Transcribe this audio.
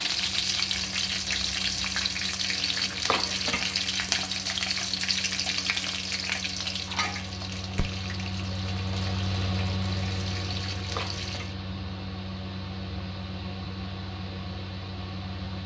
(no speech)